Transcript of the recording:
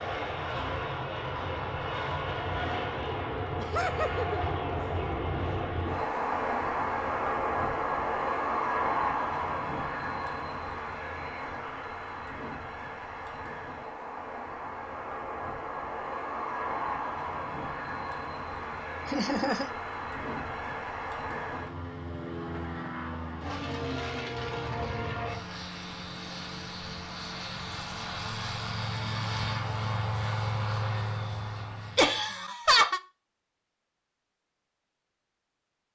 (no speech)